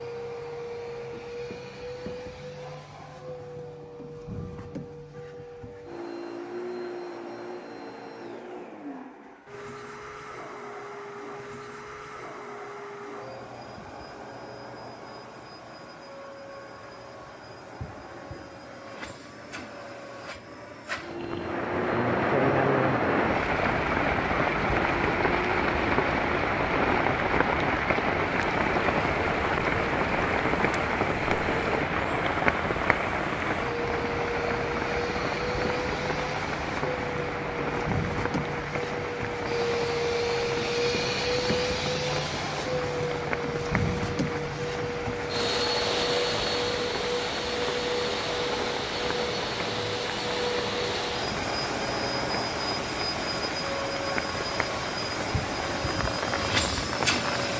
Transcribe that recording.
(no speech)